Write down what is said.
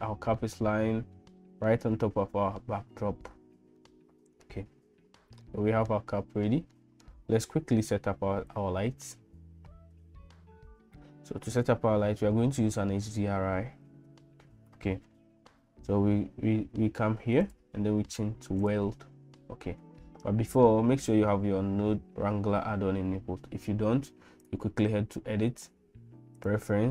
our cap is lying right on top of our backdrop. Okay, so we have our cap ready. Let's quickly set up our lights. So to set up our lights, we are going to use an HDRI. Okay, so we come here and then we change to weld. Okay, but before, make sure you have your Node Wrangler add-on enabled. If you don't, you quickly head to Edit, Preference,